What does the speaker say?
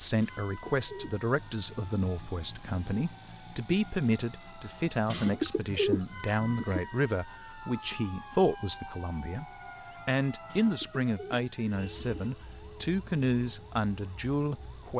sent a request to the directors of the North West Company to be permitted to fit out an expedition down the Great River, which he thought was the Columbia, and in the spring of 1807, 2 canoes under Jules